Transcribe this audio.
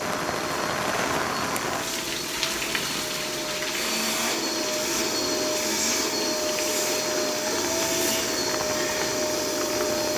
(no speech)